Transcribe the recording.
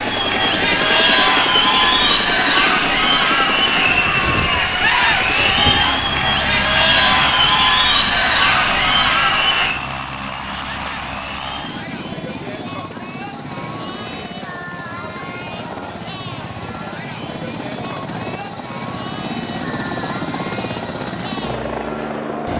(no speech)